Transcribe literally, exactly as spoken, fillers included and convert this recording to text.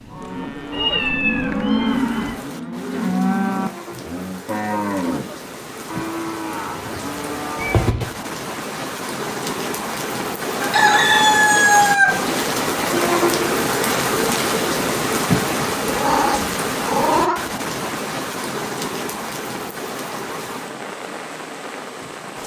(no speech)